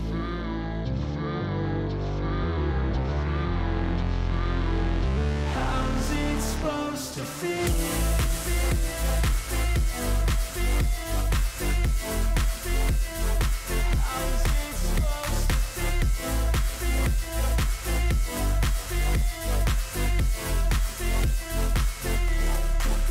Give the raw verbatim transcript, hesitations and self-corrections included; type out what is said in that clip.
How's it supposed to feel?